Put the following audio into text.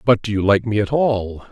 But do you like me at all?